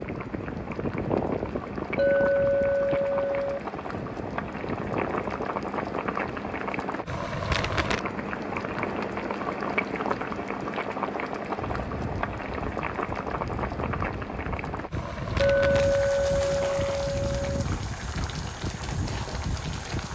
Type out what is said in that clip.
(no speech)